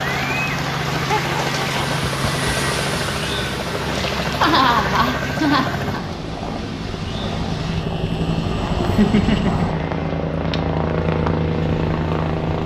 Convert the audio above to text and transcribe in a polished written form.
(no speech)